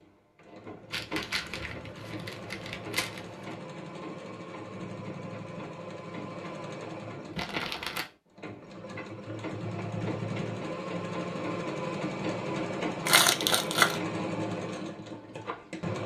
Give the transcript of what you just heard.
(no speech)